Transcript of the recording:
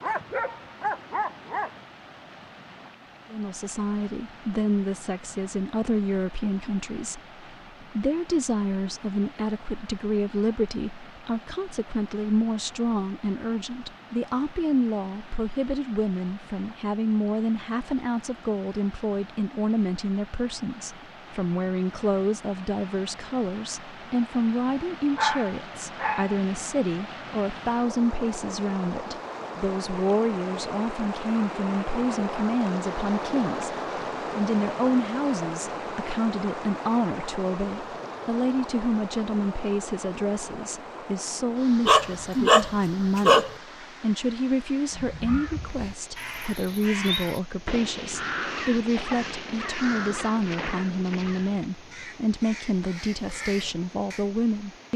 Society than the sex is in other European countries. Their desires of an adequate degree of liberty are consequently more strong and urgent. The Oppian law prohibited women from having more than half an ounce of gold employed in ornamenting their persons, from wearing clothes of diverse colors, and from riding in chariots, either in the city or 1,000 paces round it. Those warriors often came from imposing commands upon kings, and in their own houses accounted it an honor to obey. The lady to whom a gentleman pays his addresses is sole mistress of his time and money, and should he refuse her any request, whether reasonable or capricious, it would reflect eternal dishonor upon him among the men, and make him the detestation of all the women.